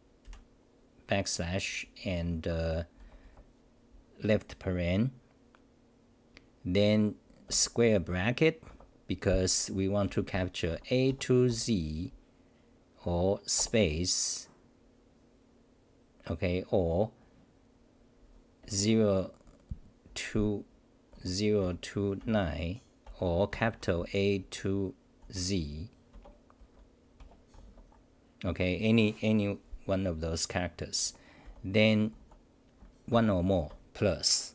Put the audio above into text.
backslash and left paren, then square bracket, because we want to capture A to Z or space, okay, or 0 to 9 or capital A to Z, okay, any one of those characters, then one or more plus,